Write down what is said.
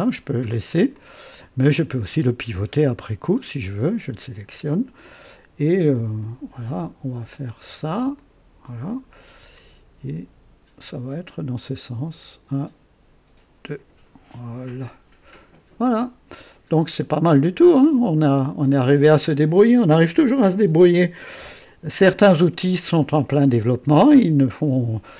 Je peux le laisser, mais je peux aussi le pivoter après coup si je veux, je le sélectionne. Et voilà, on va faire ça, voilà, et ça va être dans ce sens, 1, 2, voilà. Voilà, donc c'est pas mal du tout, hein. On est arrivé à se débrouiller, on arrive toujours à se débrouiller. Certains outils sont en plein développement, ils ne font